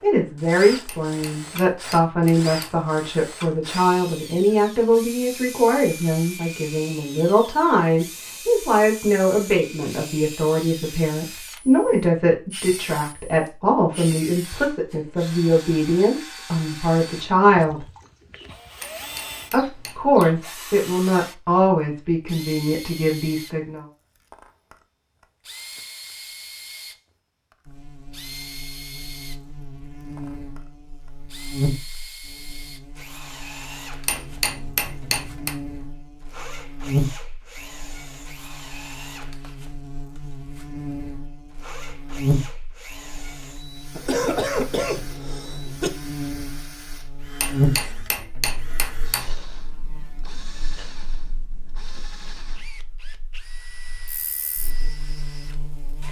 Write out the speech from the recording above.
It is very plain that softening thus the hardship for the child of any act of obedience required of him by giving him a little time implies no abatement of the authority of the parent, nor does it detract at all from the implicitness of the obedience on the part of the child. Of course, it will not always be convenient to give these signals.